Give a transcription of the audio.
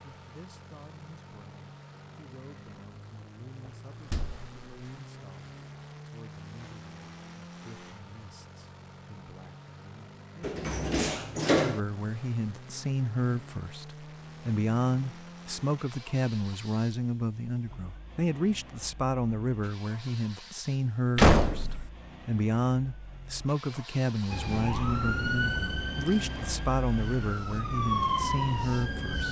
With this thought in his brain, he rode down from the moonless upper deck of the Lilian Star toward the meadow of drifting mists and black moonlight. The river where he had seen her first, and beyond, the smoke of the cabin was rising above the undergrowth. They had reached the spot on the river where he had seen her first, and beyond, the smoke of the cabin was rising above the undergrowth. He reached the spot on the river where he had seen her first,